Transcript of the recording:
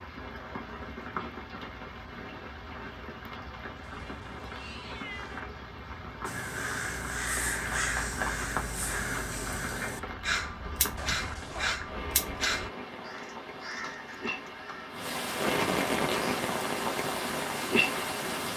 (no speech)